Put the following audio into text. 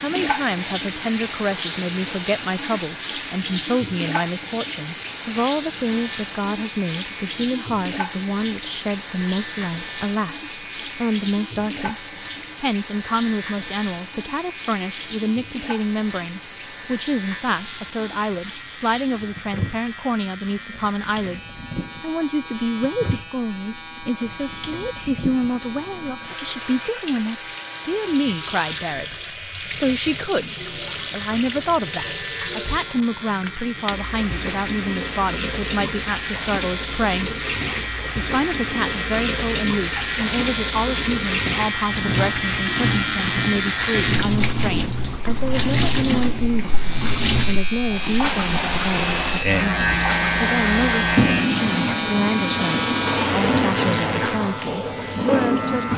How many times have her tender caresses made me forget my troubles, and consoled me in my misfortunes? Of all the things that God has made, the human heart is the one which sheds the most light, alas, and the most darkness. Hence, in common with most animals, the cat is furnished with a nictitating membrane, which is, in fact, a third eyelid, sliding over the transparent cornea beneath the common eyelids. I want you to be very good. It's your first words. If you are not well, I should be warned. Dear me, cried Parrot. So she could. Well, I never thought of that. A cat can look round pretty far behind it without moving its body, which might be apt to startle its prey. The spine of the cat is very full and loose, in order that all its movements in all possible directions and circumstances may be free and unrestrained. As there was never anyone in the house, and as Mary had never entered the garden except at night, so then no risks of the key, Miranda Sharp, old-fashioned as they fancy, were, so to